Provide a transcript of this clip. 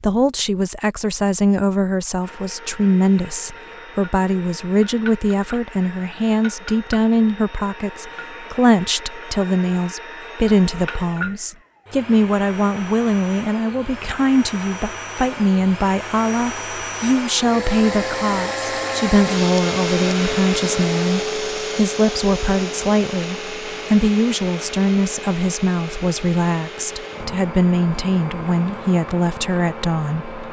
The hold she was exercising over herself was tremendous. Her body was rigid with the effort, and her hands, deep down in her pockets, clenched till the nails bit into the palms. Give me what I want willingly, and I will be kind to you, but fight me, and by Allah, you shall pay the cost. She bent lower over the unconscious man. His lips were parted slightly, and the usual sternness of his mouth was relaxed. It had been maintained when he had left her at dawn.